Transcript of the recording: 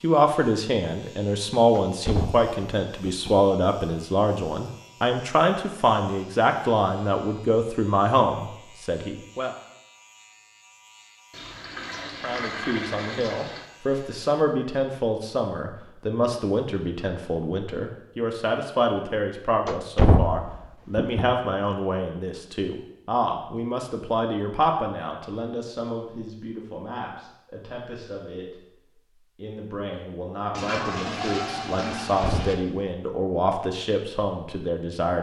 Hugh offered his hand, and her small one seemed quite content to be swallowed up in his large one. "I am trying to find the exact line that would go through my home," said he. "Well, crown of trees on the hill. For if the summer be tenfold summer, then must the winter be tenfold winter. You are satisfied with Harry's progress so far. Let me have my own way in this too. Ah, we must apply to your papa now to lend us some of his beautiful maps. A tempest of it in the brain will not ripen the fruits like a soft steady wind, or waft the ships home to their desired